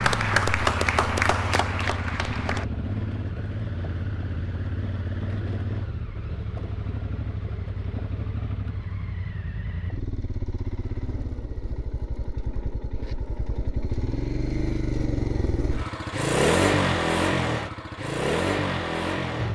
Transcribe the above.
(no speech)